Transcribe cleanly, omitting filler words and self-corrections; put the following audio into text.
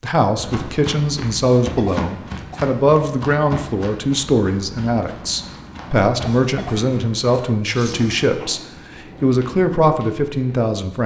The house, with kitchens and cellars below, had above the ground floor 2 stories and attics. Past, a merchant presented himself to insure 2 ships. It was a clear profit of 15,000 francs.